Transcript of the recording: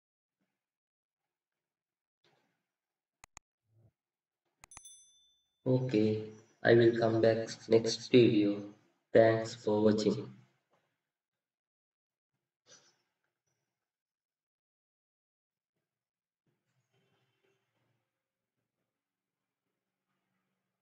Okay, I will come back next video. Thanks for watching.